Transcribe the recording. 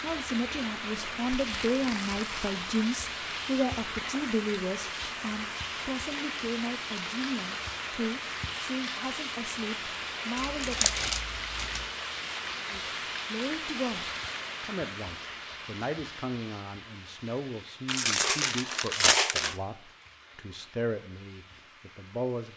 How the cemetery had responded day and night by jinns who were of the true believers, and presently came out a genial who, seeing Hassan asleep, marveled at his sleep. Glory to God! Come at once. The night is coming on, and the snow will soon be too deep for us to walk to stare at me with the boas